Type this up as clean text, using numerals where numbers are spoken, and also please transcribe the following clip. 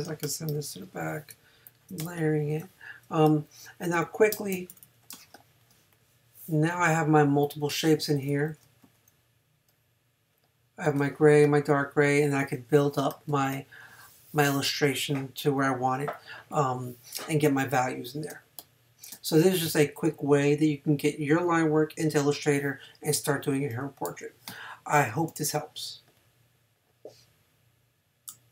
I can send this to the back, layering it. And now quickly, now I have my multiple shapes in here. I have my gray, my dark gray, and I could build up my illustration to where I want it and get my values in there. So this is just a quick way that you can get your line work into Illustrator and start doing your hero portrait. I hope this helps.